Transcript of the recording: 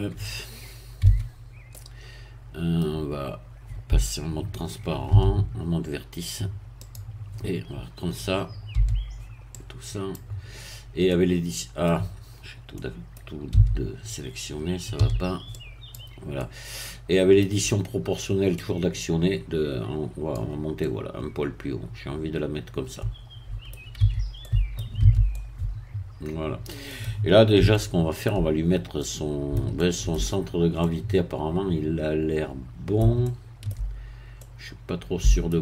On va passer en mode transparent, en mode vertice, et on va prendre ça, tout ça, et avec les 10. Ah, j'ai tout de sélectionner, ça va pas. Voilà. Et avec l'édition proportionnelle toujours d'actionner, on va monter voilà un poil plus haut. J'ai envie de la mettre comme ça. Voilà. Et là déjà ce qu'on va faire, on va lui mettre son centre de gravité. Apparemment il a l'air bon. Je suis pas trop sûr de